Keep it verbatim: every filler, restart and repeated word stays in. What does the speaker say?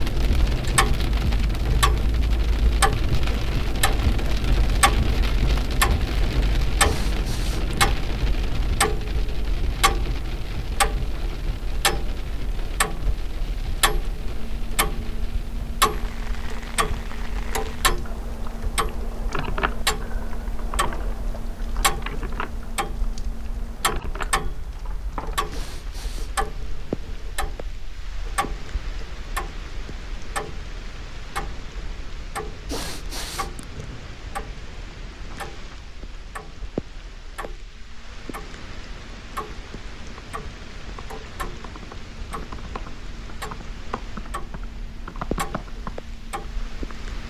(no speech)